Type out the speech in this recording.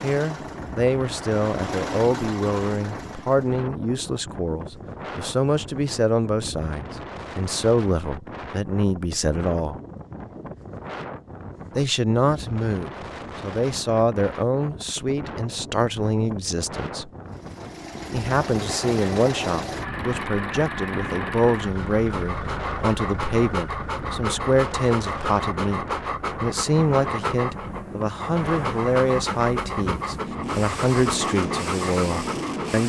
Here, they were still at their old bewildering, hardening, useless quarrels, with so much to be said on both sides, and so little that need be said at all. They should not move till they saw their own sweet and startling existence. He happened to see in one shop, which projected with a bulging bravery onto the pavement, some square tins of potted meat, and it seemed like a hint of 100 hilarious high teas and 100 streets of the world.